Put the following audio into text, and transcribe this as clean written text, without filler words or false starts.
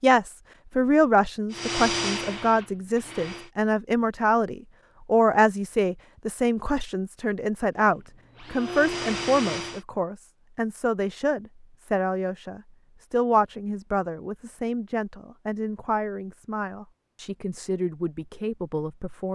Yes, for real Russians, the questions of God's existence and of immortality, or, as you say, the same questions turned inside out, come first and foremost, of course, and so they should, said Alyosha, still watching his brother with the same gentle and inquiring smile she considered would be capable of performing